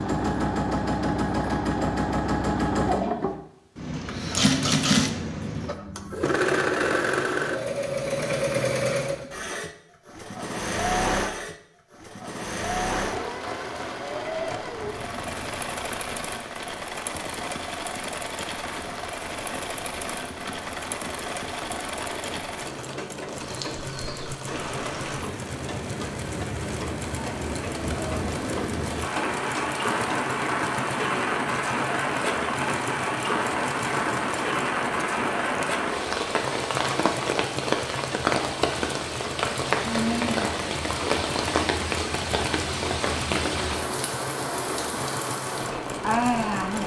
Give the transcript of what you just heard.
(no speech)